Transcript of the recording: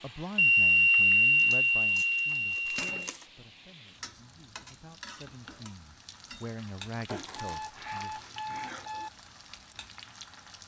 A blind man came in, led by an extremely pretty but effeminate youth of about 17, wearing a ragged coat and with